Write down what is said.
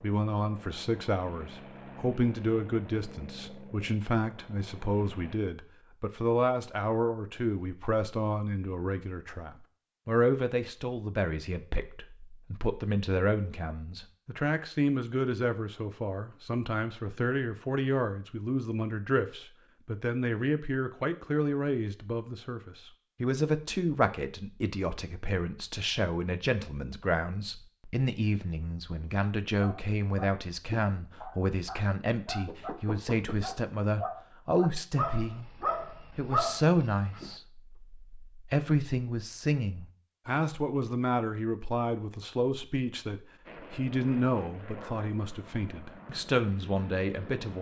We went on for 6 hours, hoping to do a good distance, which in fact I suppose we did, but for the last hour or two we pressed on into a regular trap. Moreover, they stole the berries he had picked, and put them into their own cans. The tracks seem as good as ever so far. Sometimes for 30 or 40 yards we lose them under drifts, but then they reappear quite clearly raised above the surface. He was of a too ragged and idiotic appearance to show in a gentleman's grounds. In the evenings, when Gander Joe came without his can, or with his can empty, he would say to his stepmother, "Oh, Steppy, it was so nice. Everything was singing." Asked what was the matter, he replied with a slow speech that he didn't know, but thought he must have fainted. Stones one day, a bit of